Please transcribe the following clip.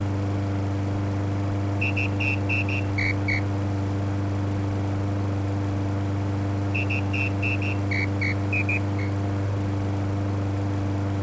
(no speech)